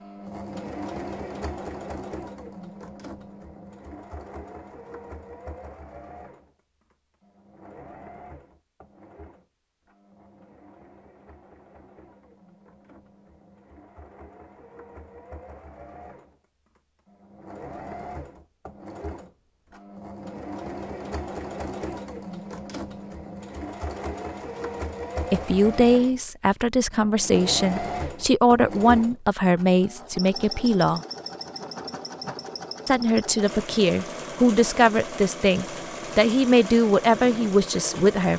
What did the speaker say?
A few days after this conversation, she ordered one of her maids to make a pilaw, sent her to the fakir, who discovered this thing, that he may do whatever he wishes with her